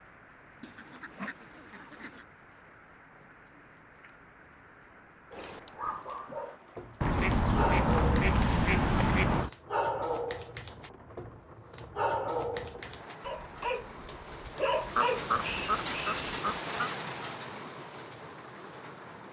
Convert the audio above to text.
(no speech)